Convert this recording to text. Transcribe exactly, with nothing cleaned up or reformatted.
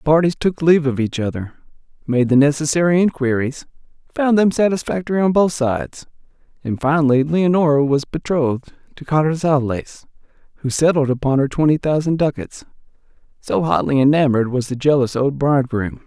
Parties took leave of each other, made the necessary inquiries, found them satisfactory on both sides, and finally Leonora was betrothed to Carrizales, who settled upon her twenty thousand ducats. So hotly enamored was the jealous old bridegroom.